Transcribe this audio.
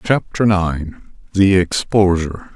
Chapter 9. The Exposure.